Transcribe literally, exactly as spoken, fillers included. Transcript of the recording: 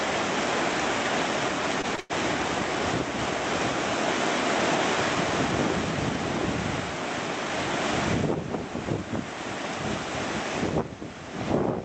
(no speech)